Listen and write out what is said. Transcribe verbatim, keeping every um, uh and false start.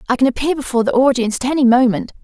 I can appear before the audience at any moment,